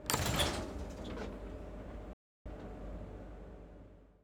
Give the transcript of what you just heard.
(no speech)